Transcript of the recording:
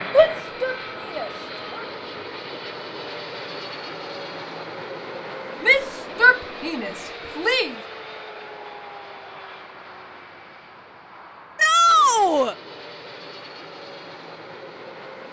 Mr. Penis! Mr. Penis, please! No!